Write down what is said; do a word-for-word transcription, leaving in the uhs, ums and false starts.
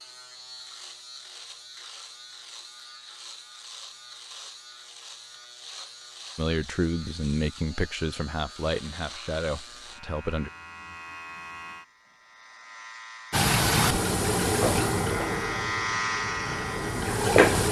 Familiar truths and making pictures from half light and half shadow to help it under.